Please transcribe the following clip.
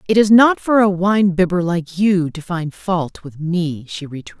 "It is not for a wine-bibber like you to find fault with me," she retorted.